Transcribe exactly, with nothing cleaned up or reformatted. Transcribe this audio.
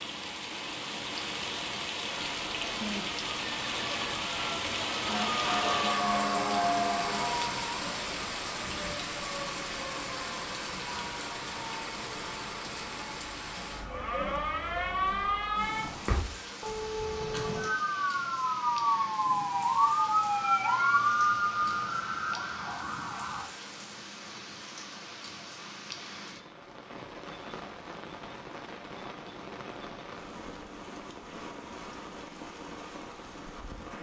(no speech)